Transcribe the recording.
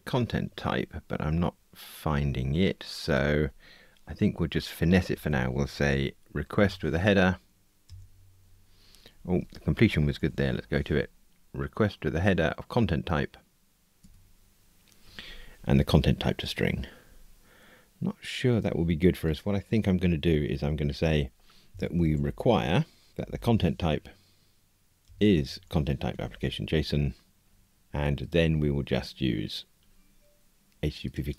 content type, but I'm not finding it, so I think we'll just finesse it for now. We'll say request with a header. Oh, the completion was good there. Let's go to it. Request with a header of content type, and the content type to string. Not sure that will be good for us. What I think I'm going to do is I'm going to say that we require that the content type is content type application JSON, and then we will just use HTTP